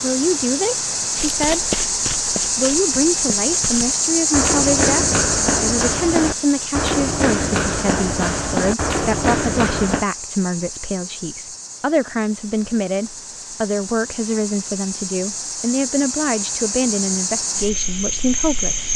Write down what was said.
Will you do this? She said. Will you bring to light the mystery of Michaele's death? There was a tenderness in the cashier's voice as he said these last words that brought the blushes back to Margaret's pale cheeks. Other crimes have been committed. Other work has arisen for them to do, and they have been obliged to abandon an investigation which seemed hopeless.